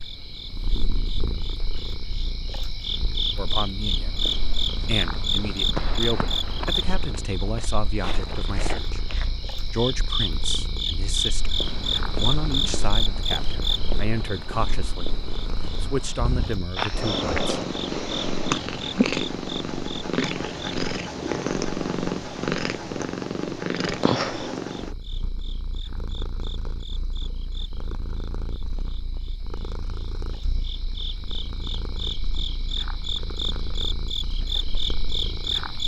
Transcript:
Upon me again, and immediately reopened. At the captain's table I saw the object of my search. George Prince and his sister, one on each side of the captain. I entered cautiously, switched on the dimmer of the tube lights.